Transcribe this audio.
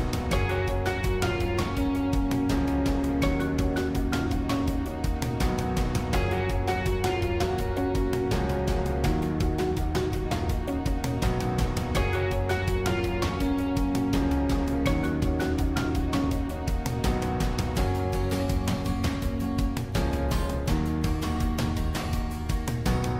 (no speech)